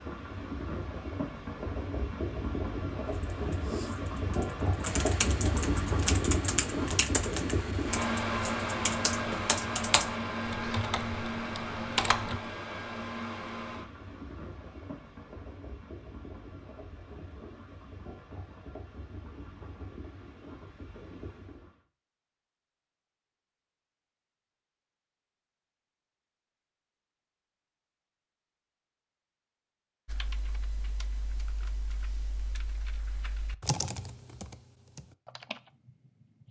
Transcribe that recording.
(no speech)